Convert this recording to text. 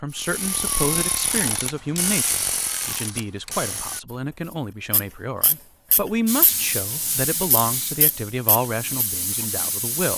from certain supposed experiences of human nature, which indeed is quite impossible and it can only be shown a priori. But we must show that it belongs to the activity of all rational beings endowed with a will,